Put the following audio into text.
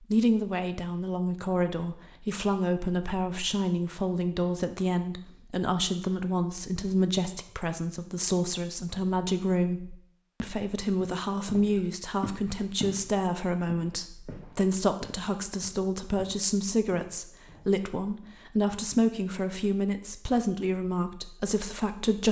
Leading the way down along the corridor, he flung open a pair of shining folding doors at the end, and ushered them at once into the majestic presence of the sorceress and her magic room. She favored him with a half amused, half contemptuous stare for a moment, then stopped at a huckster's stall to purchase some cigarettes, lit one, and after smoking for a few minutes, pleasantly remarked, as if the fact had